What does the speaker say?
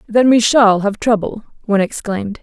"Then we shall have trouble," one exclaimed.